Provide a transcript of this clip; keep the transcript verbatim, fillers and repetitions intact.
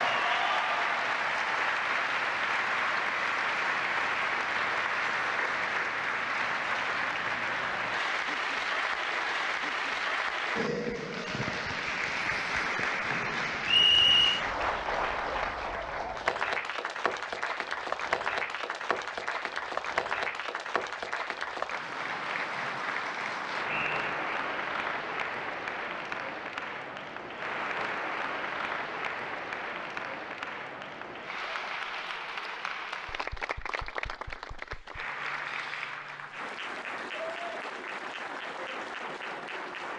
(no speech)